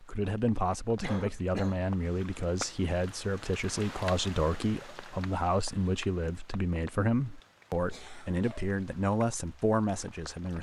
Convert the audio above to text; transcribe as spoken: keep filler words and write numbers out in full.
Could it have been possible to convict the other man merely because he had surreptitiously caused the door key of the house in which he lived to be made for him? And it appeared that no less than four messages had been